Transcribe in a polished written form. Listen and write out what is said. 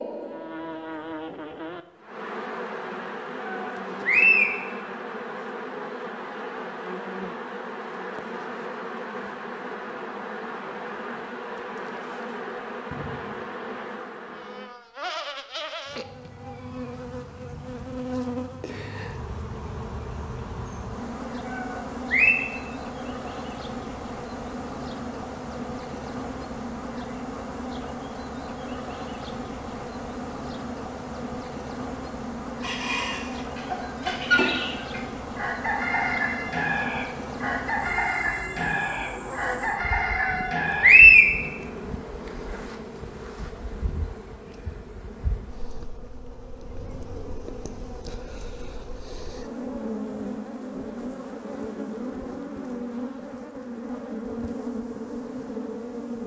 (no speech)